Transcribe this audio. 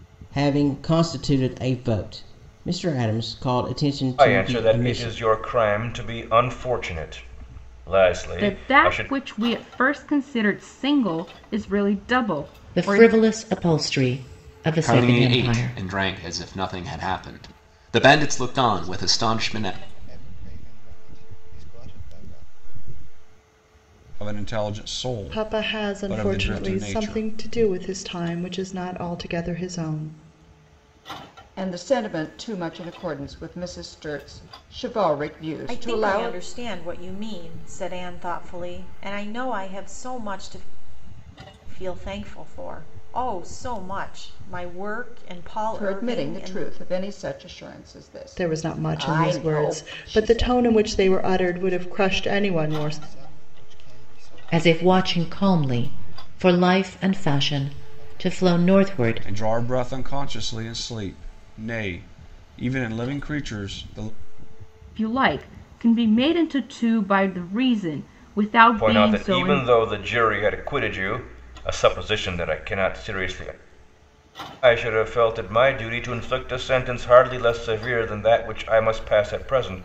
having constituted a vote. Mr. Adams called attention to I answer that omission. It is your crime to be unfortunate. Lastly, that which we at first considered single is really double. The frivolous upholstery of the Second Empire. Ate and drank as if nothing had happened. The bandits looked on with astonishment of an intelligent soul. Papa has, unfortunately, something to do with his time which is not altogether his own. And the sentiment too much in accordance with Mrs. Sturt's chivalric views I think I understand what you mean, said Anne thoughtfully, and I know I have so much to feel thankful for. Oh, so much. My work and Paul for admitting the truth of any such assurance as this. There was not much in these words, but the tone in which they were uttered would have crushed anyone more. As if watching calmly for life and fashion to flow northward and draw our breath unconsciously in sleep. Nay, even in living creatures, if you like, can be made into two by the reason, without being so... Point out that even though the jury had acquitted you, a supposition that I cannot seriously... I should have felt it my duty to inflict a sentence hardly less severe than that which I must pass at present.